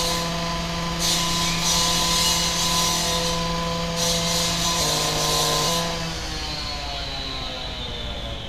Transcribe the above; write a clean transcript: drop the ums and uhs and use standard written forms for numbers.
(no speech)